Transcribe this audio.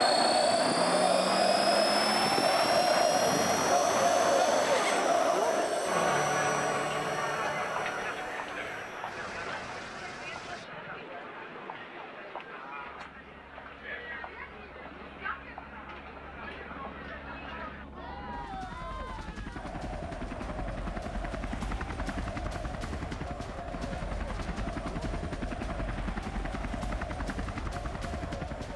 (no speech)